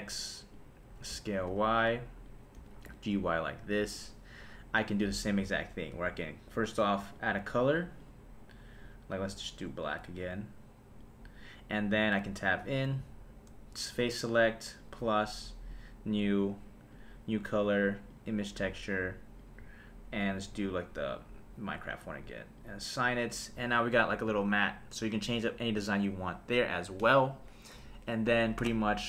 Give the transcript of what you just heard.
x, scale y, gy like this, I can do the same exact thing where I can first off add a color, like let's just do black again, and then I can tap in, face select, plus, new color, image texture, and let's do like the Minecraft one again, and assign it, and now we got like a little matte, so you can change up any design you want there as well. And then pretty much